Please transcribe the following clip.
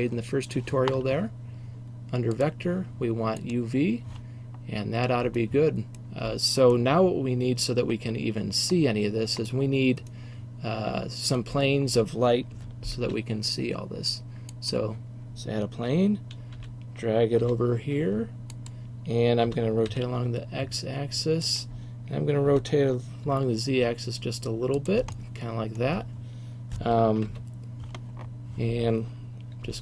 In the first tutorial there, under vector, we want UV, and that ought to be good. So now what we need so that we can even see any of this is we need some planes of light so that we can see all this. So add a plane, drag it over here, and I'm going to rotate along the x-axis, and I'm going to rotate along the z-axis just a little bit, kind of like that. And